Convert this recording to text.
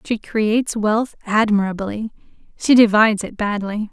She creates wealth admirably. She divides it badly.